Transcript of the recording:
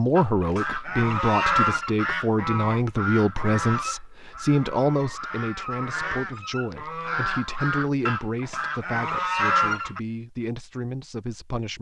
more heroic, being brought to the stake for denying the real presence, seemed almost in a transport of joy, and he tenderly embraced the faggots which were to be the instruments of his punishment.